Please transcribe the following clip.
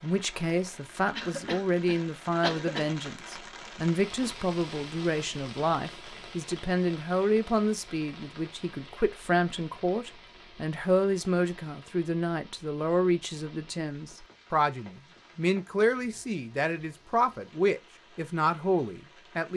in which case the fat was already in the fire with a vengeance, and Victor's probable duration of life is dependent wholly upon the speed with which he could quit Frampton Court and hurl his motorcar through the night to the lower reaches of the Thames. Progeny. Men clearly see that it is profit which, if not wholly,